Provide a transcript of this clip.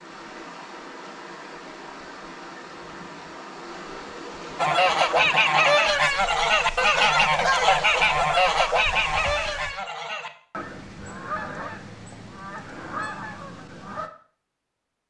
(no speech)